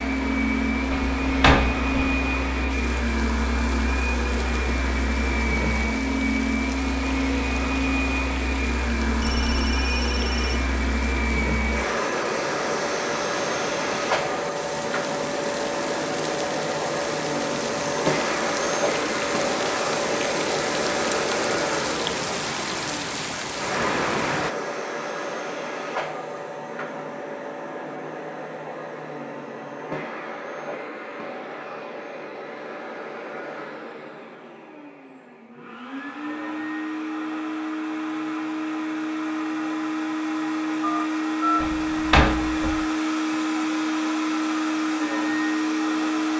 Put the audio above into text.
(no speech)